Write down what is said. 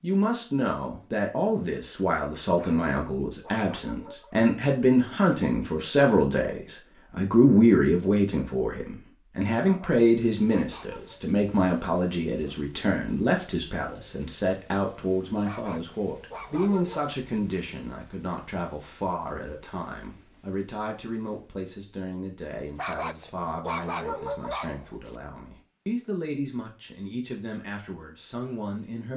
You must know that all this while the Sultan my uncle was absent, and had been hunting for several days, I grew weary of waiting for him, and having prayed his ministers to make my apology at his return, left his palace and set out towards my father's court. Being in such a condition I could not travel far at a time, I retired to remote places during the day and traveled as far by night as my strength would allow me. Pleased the ladies much, and each of them afterwards sung one in her